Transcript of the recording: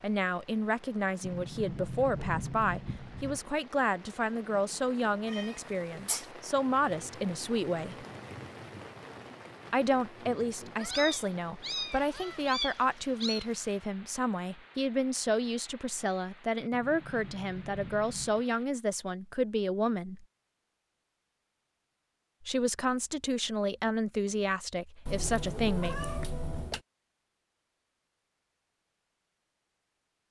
And now, in recognizing what he had before passed by, he was quite glad to find the girl so young and inexperienced, so modest in a sweet way. At least, I scarcely know, but I think the author ought to have made her save him some way. He had been so used to Priscilla that it never occurred to him that a girl so young as this one could be a woman. She was constitutionally unenthusiastic, if such a thing may be.